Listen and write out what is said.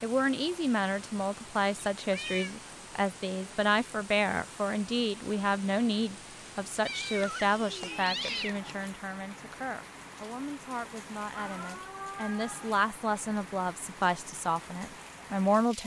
It were an easy matter to multiply such histories as these, but I forbear, for indeed we have no need of such to establish the fact that premature interments occur. A woman's heart was not adamant, and this last lesson of love sufficed to soften it. My mortal